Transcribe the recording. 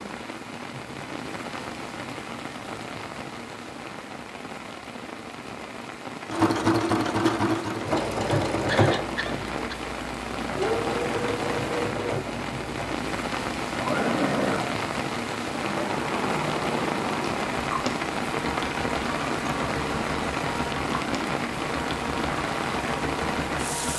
(no speech)